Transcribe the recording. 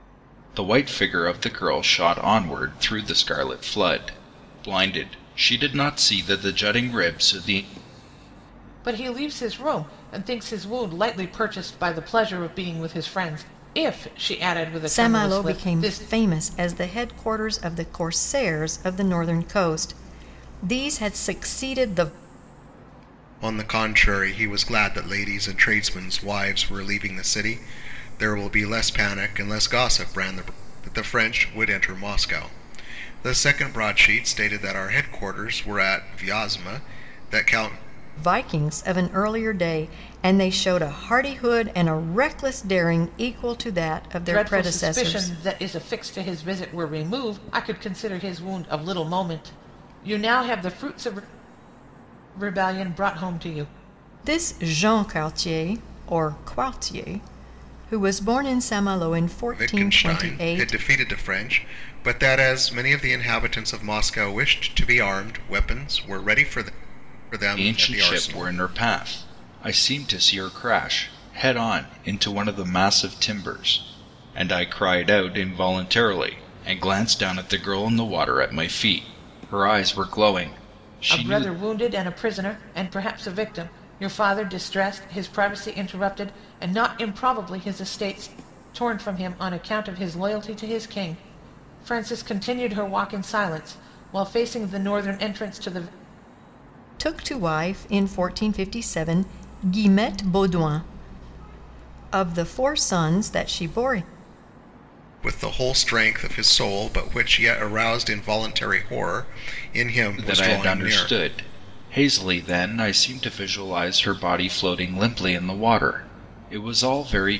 The white figure of the girl shot onward through the scarlet flood. Blinded, she did not see that the jutting ribs of the... But he leaves his room, and thinks his wound lightly purchased by the pleasure of being with his friends. If, she added with a St-Malo became famous as the headquarters of the corsairs of the northern coast. These had succeeded the... On the contrary, he was glad that ladies and tradesmen's wives were leaving the city. There will be less panic and less gossip ran that the French would enter Moscow. The second broadsheet stated that our headquarters were at Vyazma, that Count Vikings of an earlier day, and they showed a hardihood and a reckless daring equal to that of their predecessors. Suspicions that is affixed to his visit were removed, I could consider his wound of little moment. You now have the fruits of rebellion brought home to you. This Jean Cartier, or Quartier, who was born in St-Malo in 1428, had defeated the French, but that as many of the inhabitants of Moscow wished to be armed, weapons were ready for them. The ancient ship were in her path. I seemed to see her crash, head on, into one of the massive timbers, and I cried out involuntarily, and glanced down at the girl in the water at my feet. Her eyes were glowing. A brother wounded and a prisoner, and perhaps a victim. Your father distressed, his privacy interrupted, and not improbably his estates torn from him on account of his loyalty to his king. Frances continued her walk in silence, while facing the northern entrance to the... took to wife in 1457 Guillemette Baudouin. Of the 4 sons that she bore, with the whole strength of his soul, but which yet aroused involuntary horror in him, was that I had understood. Near. Hazily then, I seemed to visualize her body floating limply in the water. It was all very